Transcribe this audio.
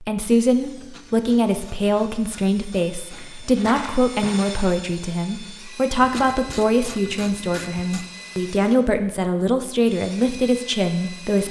And Susan, looking at his pale, constrained face, did not quote any more poetry to him, or talk about the glorious future in store for him. Daniel Burton sat a little straighter and lifted his chin, though his